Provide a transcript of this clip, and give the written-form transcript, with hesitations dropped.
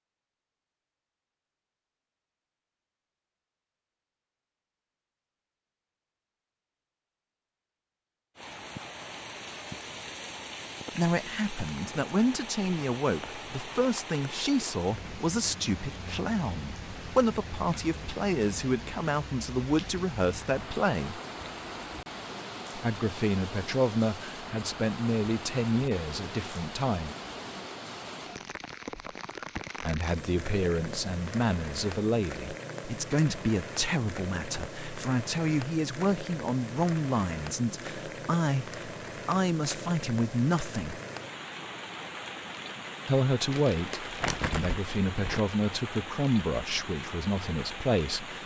Now it happened that when Titania awoke, the first thing she saw was a stupid clown, one of a party of players who had come out into the wood to rehearse their play. Agrafena Petrovna had spent nearly 10 years at different times, and had the appearance and manners of a lady. It's going to be a terrible matter, for I tell you he is working on wrong lines, and I must fight him with nothing. Tell her to wait, and Agrafena Petrovna took a crumb brush which was not in its place,